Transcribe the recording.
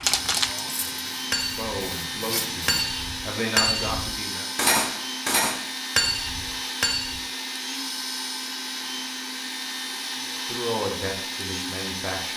low C. Avvena through our death to this manufacturer.